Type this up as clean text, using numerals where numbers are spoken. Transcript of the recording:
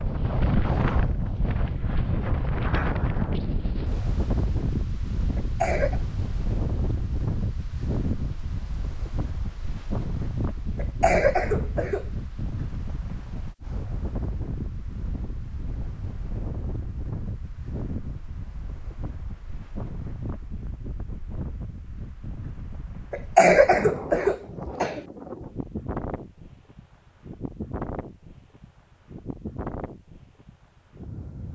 (no speech)